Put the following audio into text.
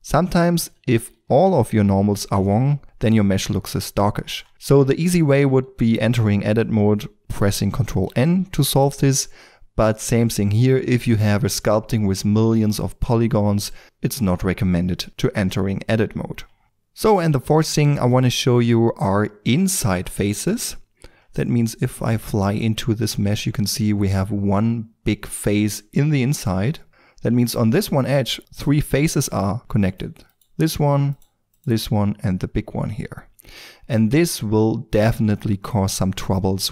Sometimes, if all of your normals are wrong, then your mesh looks stockish. So the easy way would be entering edit mode, pressing Ctrl-N to solve this. But same thing here, if you have a sculpting with millions of polygons, it's not recommended to entering edit mode. So, and the fourth thing I want to show you are inside faces. That means if I fly into this mesh, you can see we have one big face in the inside. That means on this one edge, 3 faces are connected. This one, and the big one here. And this will definitely cause some troubles